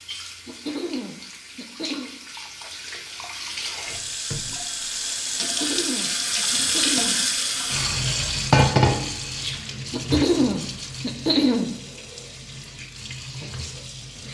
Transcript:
(no speech)